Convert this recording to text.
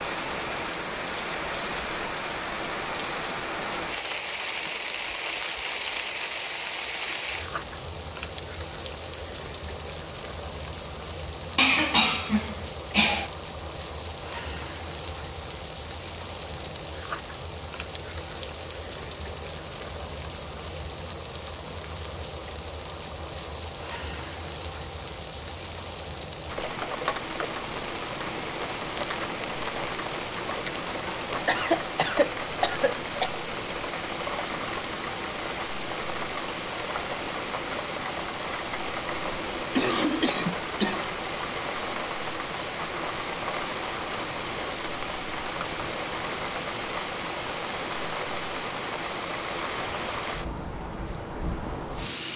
(no speech)